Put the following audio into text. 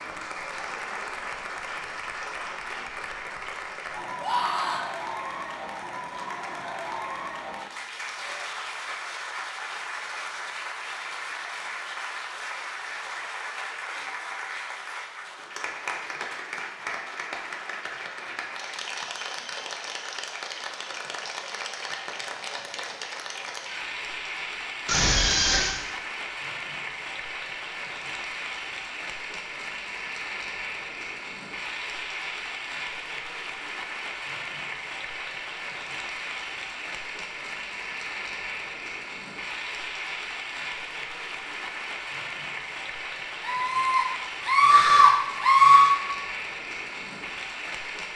(no speech)